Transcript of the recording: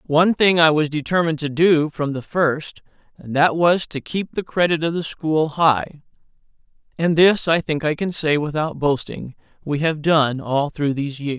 One thing I was determined to do from the first, and that was to keep the credit of the school high. And this I think I can say without boasting, we have done all through these years.